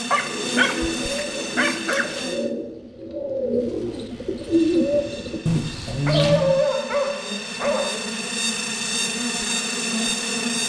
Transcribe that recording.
(no speech)